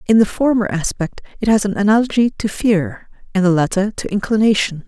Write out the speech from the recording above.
In the former aspect, it has an analogy to fear, in the latter to inclination.